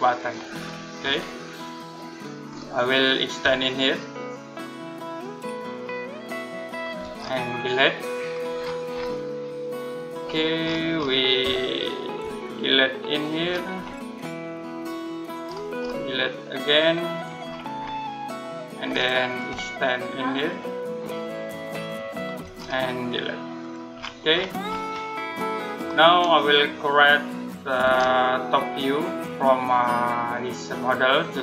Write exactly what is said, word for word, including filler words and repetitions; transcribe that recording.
button. Okay, I will extend in here and delete. Okay, we delete in here, delete again, and then extend in here and delete. Okay, now I will correct the top view from uh, this model to